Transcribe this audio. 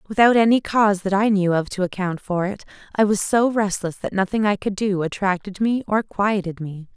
Without any cause that I knew of to account for it, I was so restless that nothing I could do attracted me or quieted me.